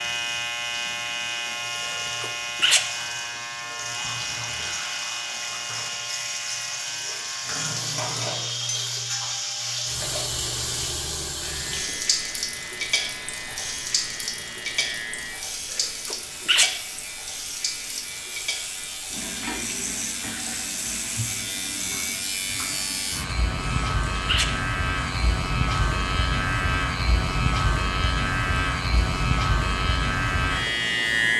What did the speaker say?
(no speech)